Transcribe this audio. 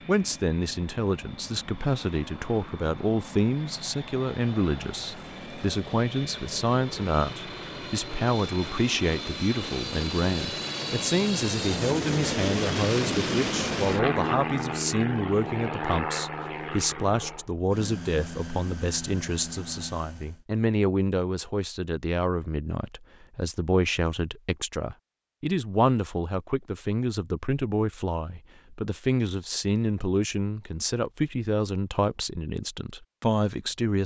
Whence then this intelligence, this capacity to talk about all themes, secular and religious, this acquaintance with science and art, this power to appreciate the beautiful and grand? It seems as if he held in his hand a hose with which, while all the harpies of sin were working at the pumps, he splashed the waters of death upon the best interests of society. And many a window was hoisted at the hour of midnight, as the boy shouted, "Extra!" It is wonderful how quick the fingers of the printer boy fly, but the fingers of sin and pollution can set up 50,000 types in an instant. 5 exterior